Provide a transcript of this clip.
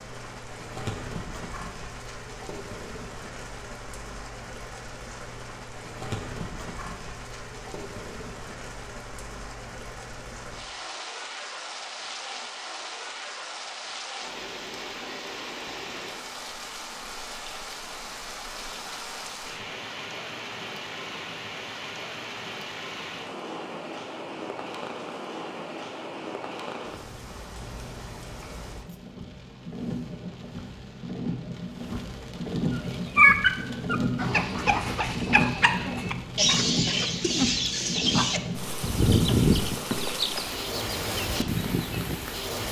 (no speech)